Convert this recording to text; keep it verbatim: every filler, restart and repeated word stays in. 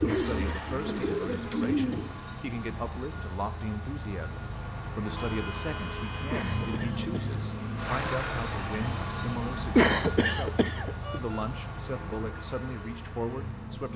study of the first he can inspiration. He can get uplift and lofty enthusiasm. From the study of the second, he can, if he chooses, find out how to win a similar success himself. The lunch, Seth Bullock suddenly reached forward, swept